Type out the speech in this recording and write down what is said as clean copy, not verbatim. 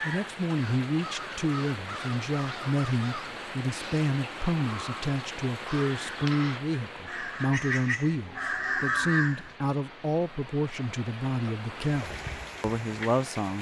The next morning he reached Two Rivers, and Jacques met him with a span of ponies attached to a queer spring vehicle mounted on wheels that seemed out of all proportion to the body of the cow. Over his love song,